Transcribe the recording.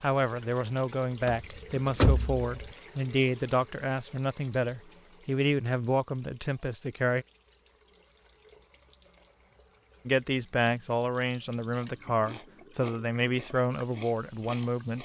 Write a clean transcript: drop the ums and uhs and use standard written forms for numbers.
However, there was no going back. They must go forward. Indeed, the doctor asked for nothing better. He would even have welcomed a tempest to carry. Get these bags all arranged on the rim of the car, so that they may be thrown overboard at one movement.